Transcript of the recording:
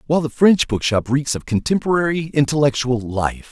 while the French bookshop reeks of contemporary intellectual life.